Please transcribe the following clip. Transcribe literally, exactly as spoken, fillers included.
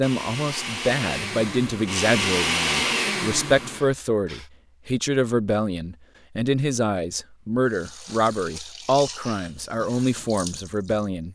them almost bad by dint of exaggerating them, respect for authority, hatred of rebellion, and in his eyes, murder, robbery, all crimes are only forms of rebellion.